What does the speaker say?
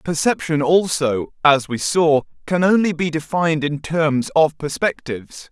Perception also, as we saw, can only be defined in terms of perspectives.